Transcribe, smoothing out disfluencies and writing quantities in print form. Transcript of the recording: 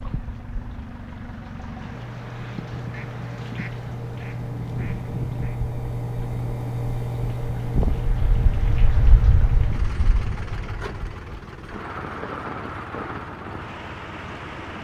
(no speech)